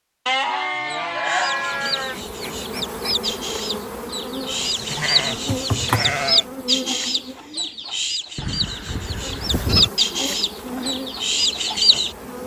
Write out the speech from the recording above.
(no speech)